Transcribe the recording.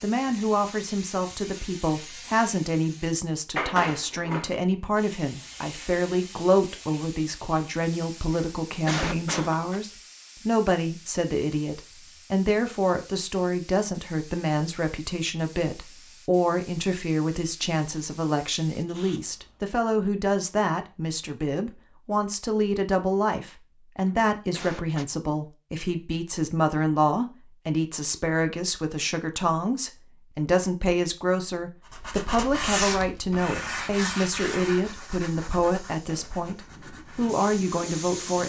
The man who offers himself to the people hasn't any business to tie a string to any part of him. I fairly gloat over these quadrennial political campaigns of ours." "Nobody," said the Idiot. "And therefore the story doesn't hurt the man's reputation a bit, or interfere with his chances of election in the least. The fellow who does that, Mr. Bib, wants to lead a double life, and that is reprehensible. If he beats his mother-in-law, and eats asparagus with the sugar tongs, and doesn't pay his grocer, the public have a right to know it." "Hey, Mr. Idiot," put in the Poet at this point, "who are you going to vote for